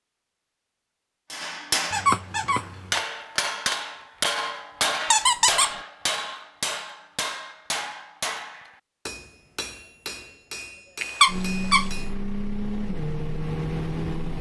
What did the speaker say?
(no speech)